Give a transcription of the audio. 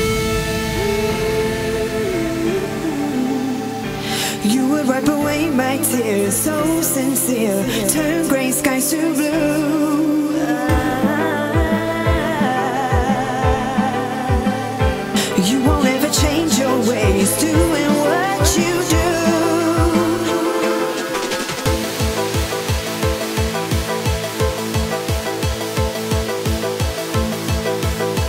You would wipe away my tears, so sincere, turn gray skies to blue. You won't ever change your ways, doing what you do.